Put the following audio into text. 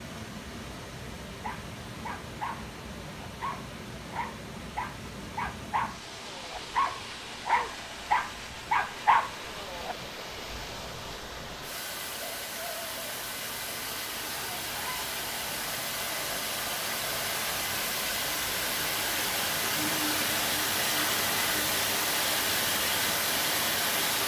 (no speech)